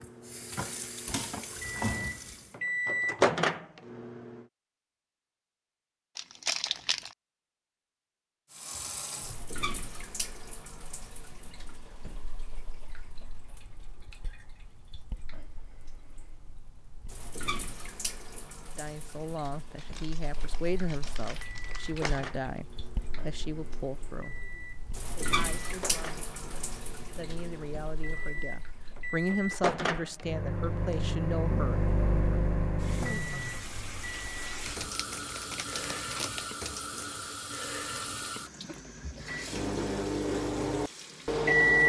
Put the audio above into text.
So long that he had persuaded himself she would not die, that she would pull through. His eyes were blind, studying the reality of her death, bringing himself to understand that her place should know her.